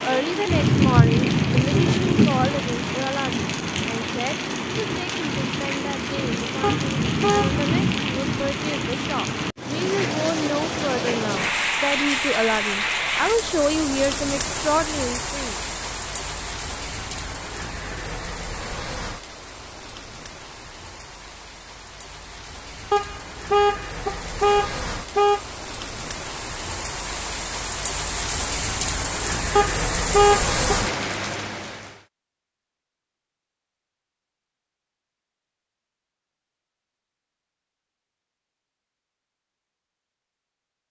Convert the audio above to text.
Early the next morning, immediately called against Ralani and said he would make him to spend that day in the country and on the next he would purchase the shop. We will go no further now, said he to Aladdin. I will show you here some extraordinary things.